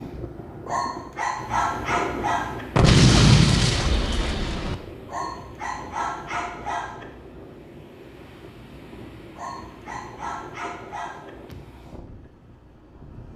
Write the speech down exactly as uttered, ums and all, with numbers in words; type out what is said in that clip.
(no speech)